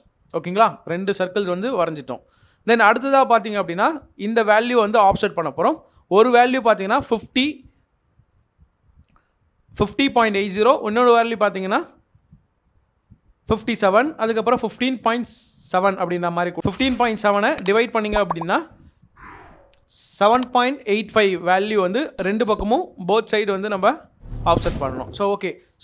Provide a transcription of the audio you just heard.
ஓகேங்களா, 2 சர்க்கிள்ஸ் வந்து வரைஞ்சிட்டோம். தென் அடுத்ததாக பார்த்தீங்க அப்படின்னா இந்த வேல்யூ வந்து ஆப்செட் பண்ண போகிறோம். ஒரு வேல்யூ பார்த்தீங்கன்னா 50.80, இன்னொரு வேல்யூ பார்த்தீங்கன்னா 57, அதுக்கப்புறம் 15.7 அப்படின்ற மாதிரி 15.7 டிவைட் பண்ணிங்க அப்படின்னா 7.85 வேல்யூ வந்து 2 பக்கமும் போத் சைடு வந்து நம்ம ஆப்செட் பண்ணணும். So okay,